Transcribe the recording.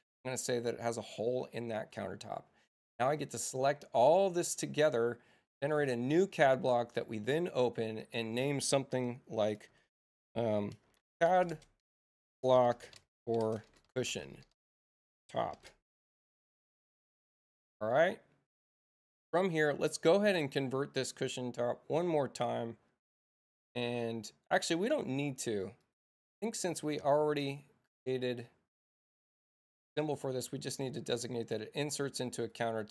I'm going to say that it has a hole in that countertop. Now I get to select all this together, generate a new CAD block that we then open and name something like CAD block for cushion top. All right. From here, let's go ahead and convert this cushion top one more time. And actually, we don't need to. I think since we already created a symbol for this, we just need to designate that it inserts into a countertop.